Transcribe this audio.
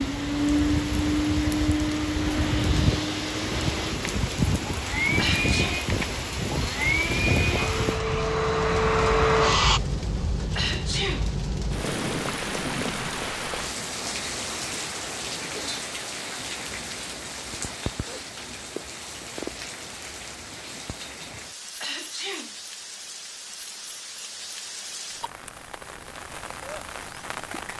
(no speech)